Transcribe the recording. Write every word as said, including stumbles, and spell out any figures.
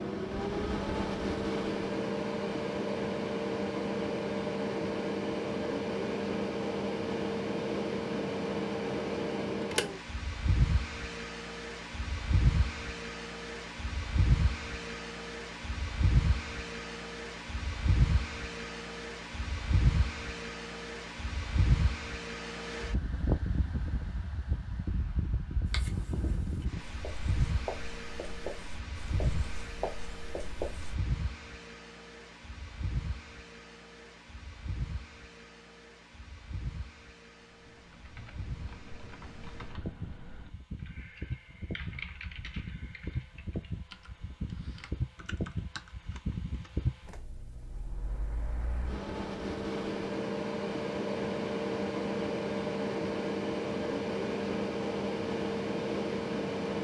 (no speech)